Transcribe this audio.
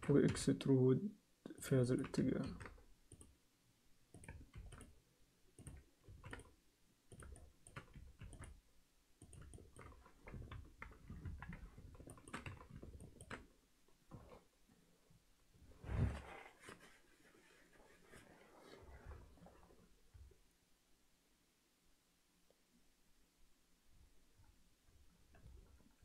واكسترود في هذا الاتجاه.